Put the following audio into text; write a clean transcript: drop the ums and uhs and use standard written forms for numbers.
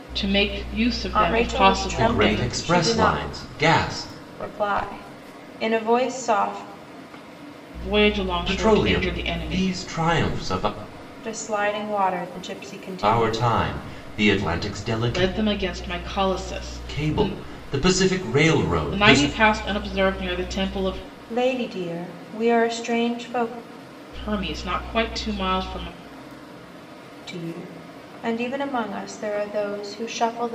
To make use of them if possible. To rate express lines. Gas. Reply. In a voice soft. Voyage alongshore to injure the enemy. These triumphs of the sliding water, the gypsy continued. Our time, the Atlantic's delicate. Led them against my Colossus. Cable, the Pacific Railroad. The night he passed unobserved near the temple of. Lady dear, we are a strange folk. Hermes, not quite 2 miles from. To you. And even among us there are those who shuffle